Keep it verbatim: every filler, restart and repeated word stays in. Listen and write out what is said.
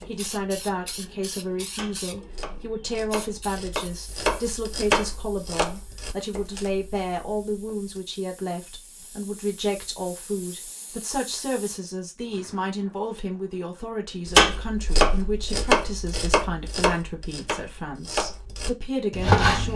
He decided that, in case of a refusal, he would tear off his bandages, dislocate his collarbone, that he would lay bare all the wounds which he had left, and would reject all food. But such services as these might involve him with the authorities of the country in which he practices this kind of philanthropy, said Franz. He appeared again on the shore.